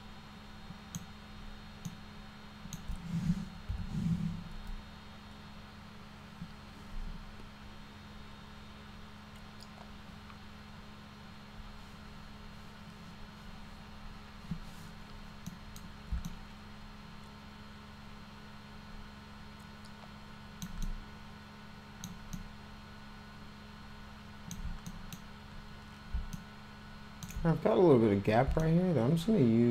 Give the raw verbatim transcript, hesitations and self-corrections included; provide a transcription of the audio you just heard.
I've got a little bit of gap right here that I'm just going to use.